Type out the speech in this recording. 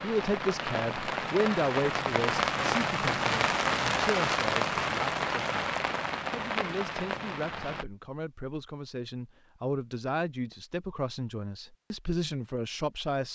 We will take this cab, wend our way to the west, seek the cafes, and chill ourselves with laughter for fun. Had you been less tensely wrapped up in Comrade Preble's conversation, I would have desired you to step across and join us. This position for a Shropshire